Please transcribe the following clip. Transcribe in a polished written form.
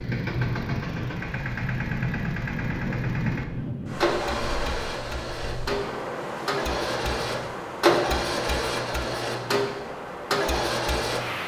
(no speech)